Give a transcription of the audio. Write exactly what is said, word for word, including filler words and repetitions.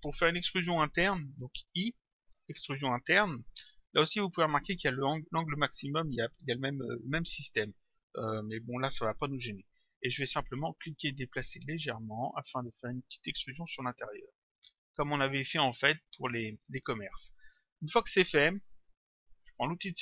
pour faire une extrusion interne, donc I, extrusion interne, là aussi vous pouvez remarquer qu'il y a l'angle maximum, il y a, il y a le même, euh, même système. Euh, mais bon, là ça va pas nous gêner. Et je vais simplement cliquer et déplacer légèrement afin de faire une petite extrusion sur l'intérieur. Comme on avait fait en fait pour les, les commerces. Une fois que c'est fait, je prends l'outil de